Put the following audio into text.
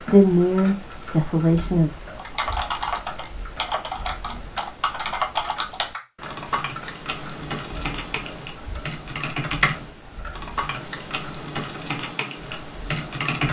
thin mirror, desolation of